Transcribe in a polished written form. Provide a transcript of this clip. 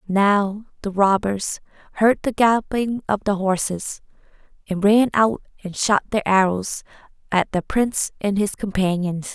Now the robbers heard the galloping of the horses, and ran out and shot their arrows at the prince and his companions.